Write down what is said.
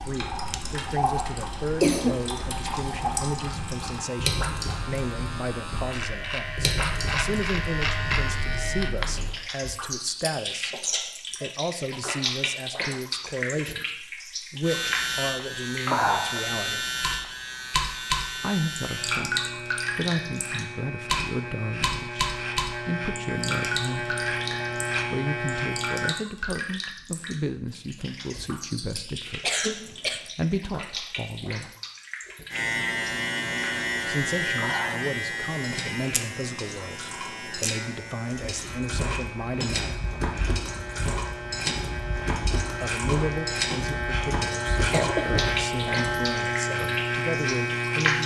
3. This brings us to the third mode of distinguishing images from sensations, namely by their causes and effects. As soon as an image begins to deceive us as to its status, it also deceives us as to its correlations, which are what we mean by its reality. I have got a friend that I think can gratify your darling wish and put you in the right hands, where you can take whatever department of the business you think will suit you best at first, and be taught all the other. Sensations are what is common to the mental and physical worlds. They may be defined as the intersection of mind and matter, of innumerable transient particulars, seeing, feeling, etc., together with images